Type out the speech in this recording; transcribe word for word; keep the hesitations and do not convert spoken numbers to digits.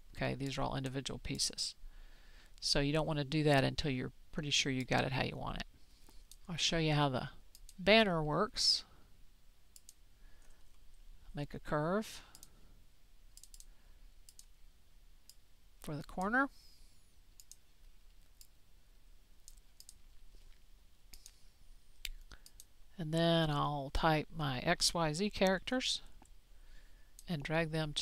Okay, these are all individual pieces. So you don't want to do that until you're pretty sure you got it how you want it. I'll show you how the banner works. Make a curve for the corner. And then I'll type my X Y Z characters and drag them